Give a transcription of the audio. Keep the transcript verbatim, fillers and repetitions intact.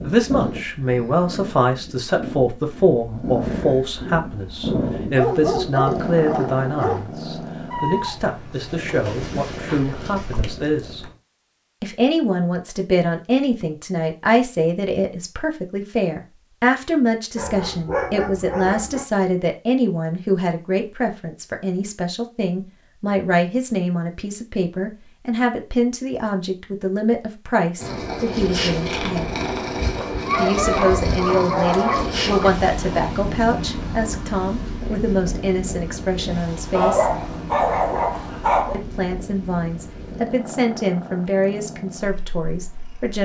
This much may well suffice to set forth the form of false happiness. If this is now clear to thine eyes, the next step is to show what true happiness is. If anyone wants to bid on anything tonight, I say that it is perfectly fair. After much discussion, it was at last decided that anyone who had a great preference for any special thing might write his name on a piece of paper and have it pinned to the object with the limit of price that he was willing to pay. Do you suppose that any old lady will want that tobacco pouch? Asked Tom, with the most innocent expression on his face. Plants and vines had been sent in from various conservatories